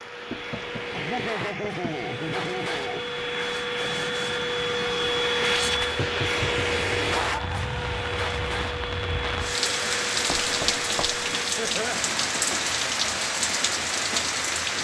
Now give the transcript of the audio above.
(no speech)